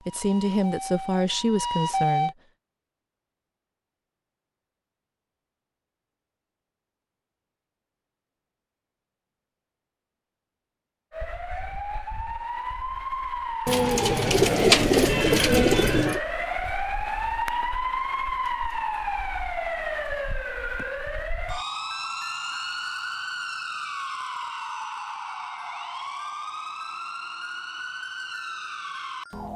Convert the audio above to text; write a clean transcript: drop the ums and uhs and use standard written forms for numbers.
It seemed to him that so far as she was concerned,